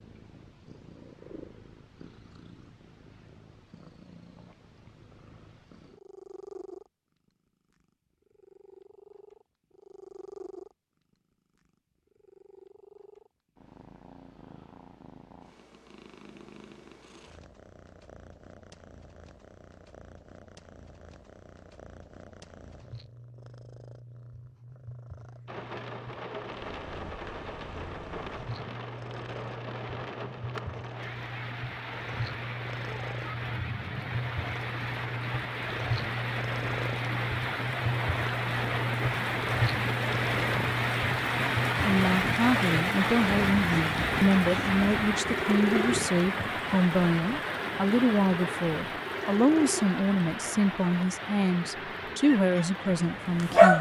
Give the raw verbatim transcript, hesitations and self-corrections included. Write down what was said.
Então hold on. Remember, you might reach the queen had received from Bono a little while before, along with some ornaments sent by his hands to her as a present from the king.